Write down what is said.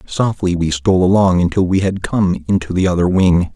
Softly we stole along until we had come into the other wing.